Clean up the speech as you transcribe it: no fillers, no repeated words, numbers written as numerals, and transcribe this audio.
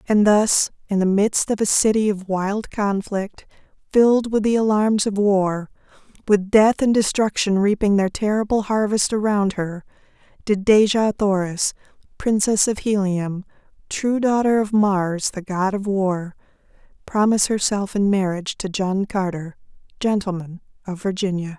And thus, in the midst of a city of wild conflict, filled with the alarms of war, with death and destruction reaping their terrible harvest around her, did Dejah Thoris, Princess of Helium, true daughter of Mars, the god of war, promise herself in marriage to John Carter, Gentleman of Virginia.